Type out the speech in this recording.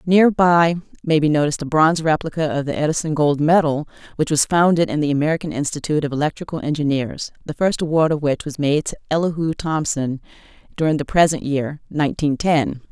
Nearby may be noticed a bronze replica of the Edison Gold Medal, which was founded in the American Institute of Electrical Engineers, the first award of which was made to Elihu Thomson during the present year, 1910.